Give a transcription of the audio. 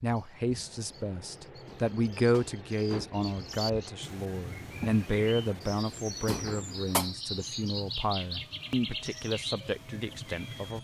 Now haste is best, that we go to gaze on our Geatish lord, and bear the bountiful breaker of rings to the funeral pyre. In particular subject to the extent of